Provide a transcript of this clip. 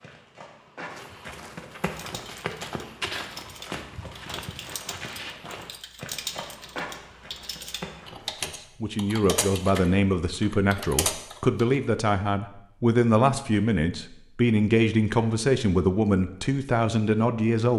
which in Europe goes by the name of the Supernatural, could believe that I had, within the last few minutes, been engaged in conversation with a woman 2,000 and odd years old.